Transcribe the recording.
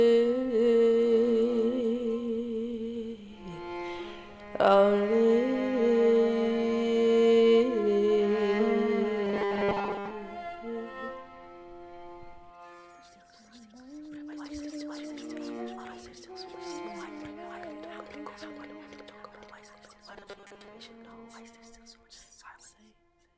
(no speech)